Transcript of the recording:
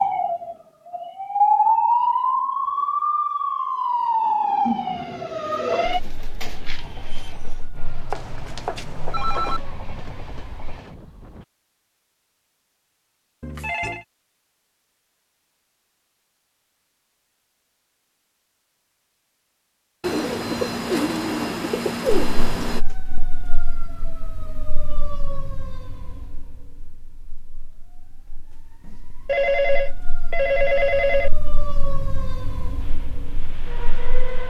(no speech)